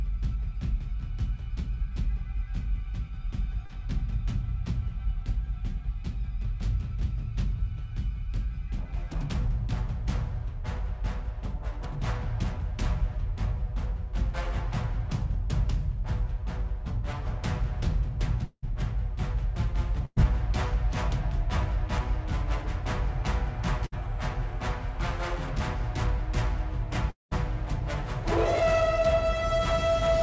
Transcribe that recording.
(no speech)